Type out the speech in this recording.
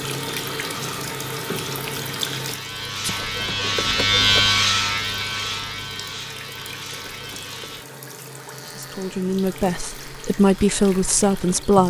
This cauldron in Macbeth. It might be filled with serpent's blood.